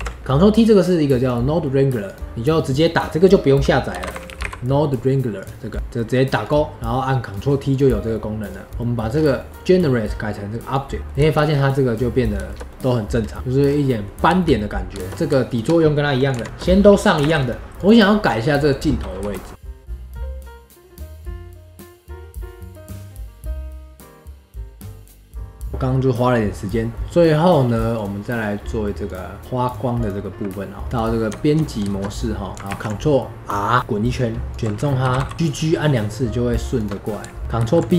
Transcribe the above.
Ctrl T 这个是一个叫 Node Wrangler， 你就直接打这个就不用下载了。Node Wrangler 这个直接打勾，然后按 Ctrl T 就有这个功能了。我们把这个 Generate 改成这个 Object， 你会发现它这个就变得都很正常，就是一点斑点的感觉。这个底座用跟它一样的，先都上一样的。我想要改一下这个镜头的位置。刚刚就花了一点时间，最后呢，我们再来做这个花光的这个部分哈，到这个编辑模式哈，然后 Ctrl R 滚一圈，选中它 ，GG 按2次就会顺着过来 ，Ctrl B